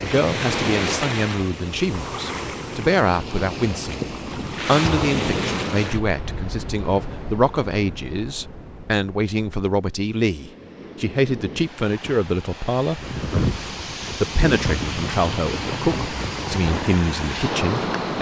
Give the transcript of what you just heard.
The girl has to be in a sunnier mood than she moves, to bear up without wincing, under the infliction of a duet consisting of The Rock of Ages and Waiting for the Robert E. Lee. She hated the cheap furniture of the little parlour, the penetrating contralto of the cook, singing hymns in the kitchen,